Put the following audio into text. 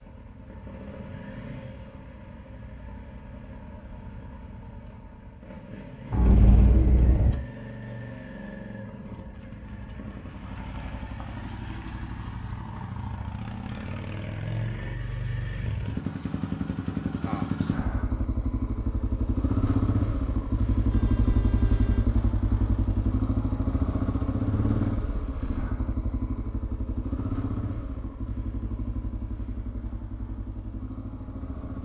(no speech)